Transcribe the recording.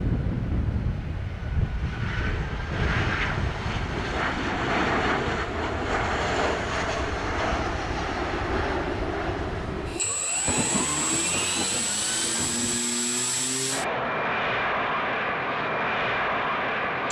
(no speech)